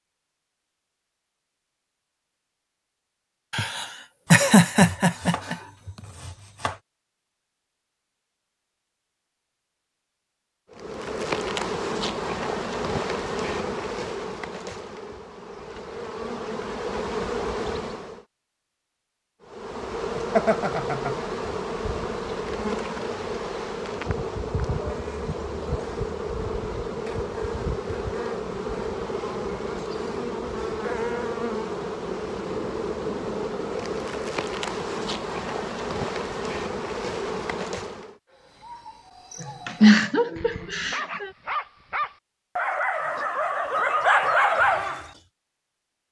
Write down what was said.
(no speech)